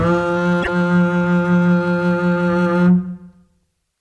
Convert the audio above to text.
(no speech)